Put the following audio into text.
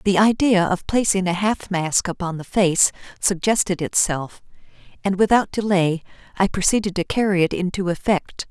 The idea of placing a half-mask upon the face suggested itself, and without delay I proceeded to carry it into effect.